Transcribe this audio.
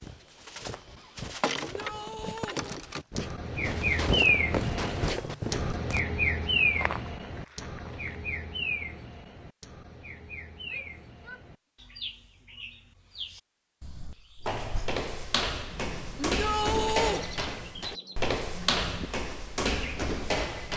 No!